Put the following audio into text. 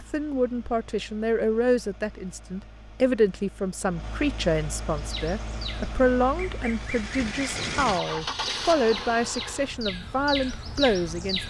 thin wooden partition there arose at that instant, evidently from some creature ensconced there, a prolonged and prodigious howl, followed by a succession of violent blows against